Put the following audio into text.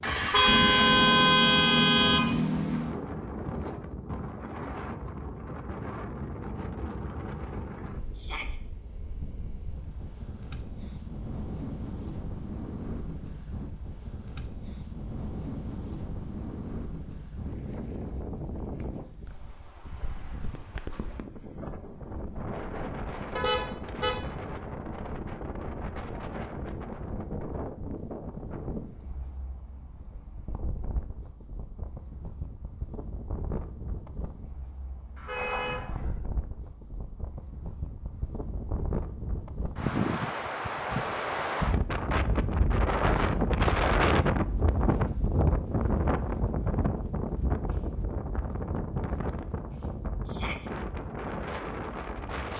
Shit. Shit.